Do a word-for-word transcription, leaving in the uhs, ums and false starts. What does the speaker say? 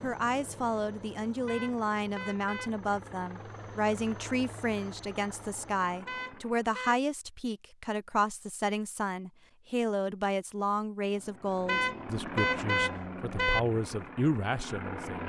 Her eyes followed the undulating line of the mountain above them, rising tree-fringed against the sky, to where the highest peak cut across the setting sun, haloed by its long rays of gold. Descriptions for the powers of irrational things.